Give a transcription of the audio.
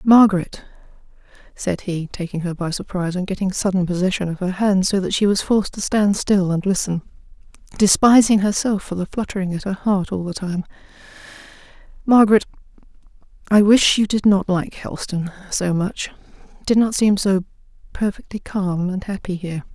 "Margaret," said he, taking her by surprise and getting sudden possession of her hand so that she was forced to stand still and listen, despising herself for the fluttering at her heart all the time. "Margaret, I wish you did not like Helston so much, did not seem so perfectly calm and happy here.